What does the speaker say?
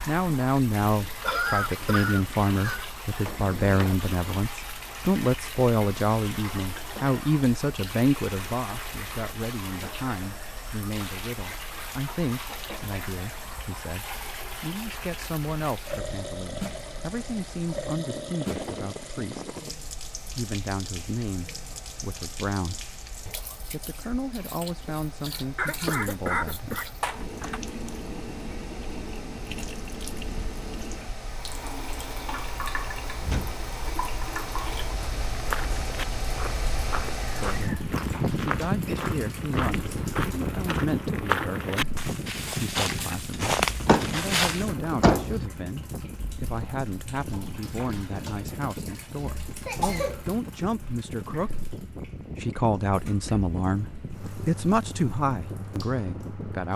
Now, cried the Canadian farmer, with his barbarian benevolence. Don't let's spoil a jolly evening. How even such a banquet of bosh was got ready in the time remained a riddle. I think, my dear, he said, we must get someone else for pantaloons. Everything seemed undistinguished about the priest, even down to his name, which was Brown. Yet the colonel had always found something companionable about him. He died this year 2 months. I was meant to be a burglar, he said placidly, and I have no doubt I should have been, if I hadn't happened to be born in that nice house next door. Oh, don't jump, Mr. Crook, she called out in some alarm. It's much too high. Gray got out.